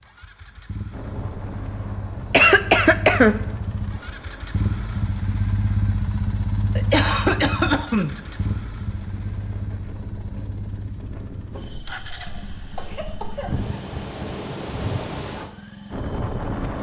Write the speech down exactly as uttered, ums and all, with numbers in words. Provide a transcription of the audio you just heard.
(no speech)